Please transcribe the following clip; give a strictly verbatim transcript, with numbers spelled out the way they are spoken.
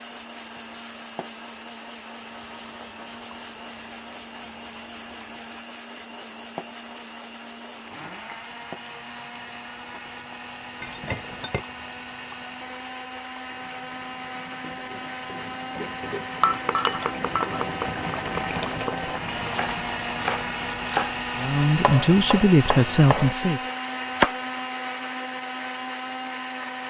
Until she believed herself unsafe.